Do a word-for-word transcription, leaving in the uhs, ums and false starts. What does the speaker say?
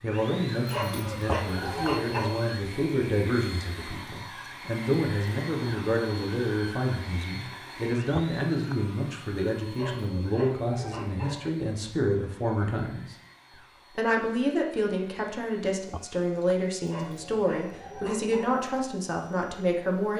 have already mentioned incidentally that theater is one of the favorite diversions of the people, and though it has never been regarded as a literary fine amusement, it has done and is doing much for the education of the lower classes in the history and spirit of former times. And I believe that Fielding kept her at a distance during the later scenes of the story, because he could not trust himself not to make her more